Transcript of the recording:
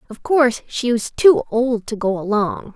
Of course, she was too old to go along.